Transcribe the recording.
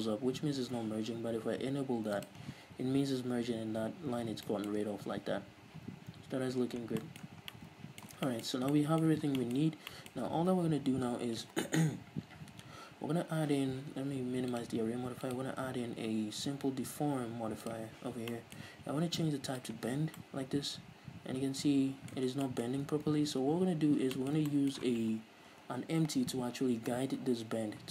up, which means it's not merging. But if I enable that, it means it's merging in that line. It's gotten rid of like that. So that is looking good. Alright, so now we have everything we need. Now all that we're going to do now is we're going to add in, let me minimize the array modifier. We're going to add in a simple deform modifier over here. I want to change the type to bend like this, and you can see it is not bending properly. So what we're going to do is we're going to use an empty to actually guide this bend